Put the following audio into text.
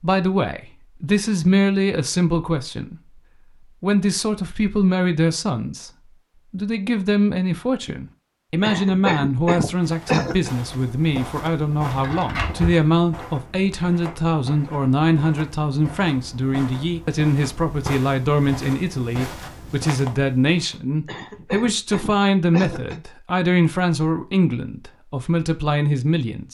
By the way, this is merely a simple question. When these sort of people marry their sons, do they give them any fortune? Imagine a man who has transacted business with me for I don't know how long, to the amount of 800,000 or 900,000 francs during the year that in his property lie dormant in Italy, which is a dead nation. He wished to find the method, either in France or England, of multiplying his millions.